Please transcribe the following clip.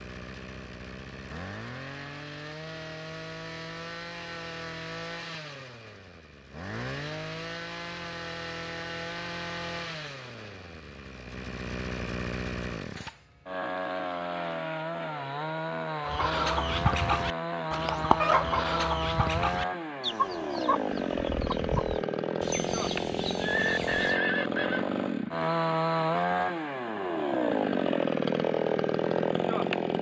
(no speech)